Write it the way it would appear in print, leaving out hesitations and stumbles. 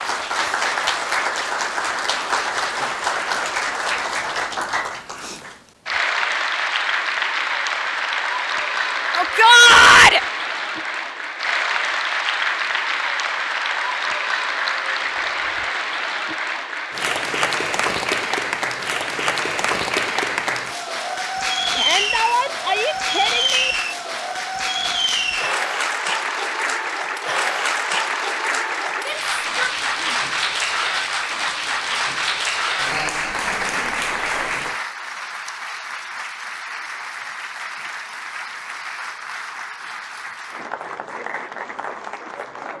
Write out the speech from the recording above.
God! $10? Are you kidding me?